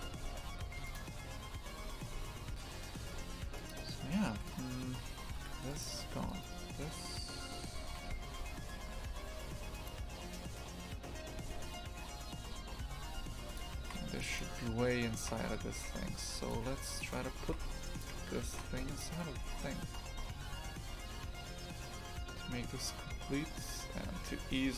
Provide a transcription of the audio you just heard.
So yeah, this gone. This. There should be way inside of this thing, so let's try to put this thing inside of the thing to make this complete and to ease